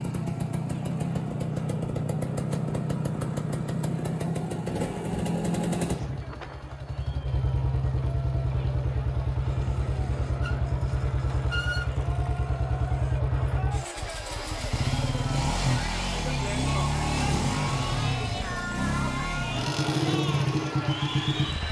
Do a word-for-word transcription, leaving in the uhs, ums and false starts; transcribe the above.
(no speech)